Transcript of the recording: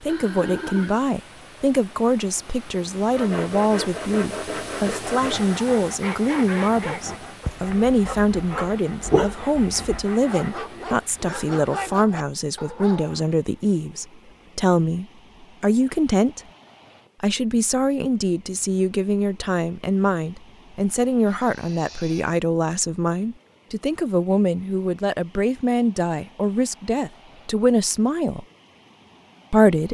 Think of what it can buy. Think of gorgeous pictures lighting your walls with beauty, of flashing jewels and gleaming marbles, of many fountain gardens, of homes fit to live in, not stuffy little farmhouses with windows under the eaves. Tell me, are you content? I should be sorry indeed to see you giving your time and mind, and setting your heart on that pretty idle lass of mine, to think of a woman who would let a brave man die or risk death to win a smile. Parted